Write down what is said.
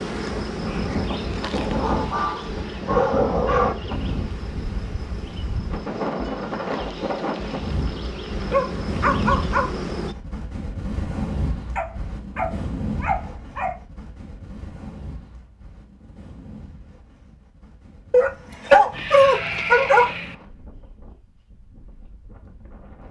(no speech)